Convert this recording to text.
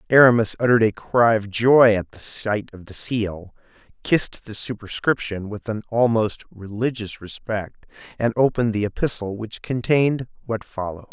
Aramis uttered a cry of joy at the sight of the seal, kissed the superscription with an almost religious respect, and opened the epistle, which contained what follows.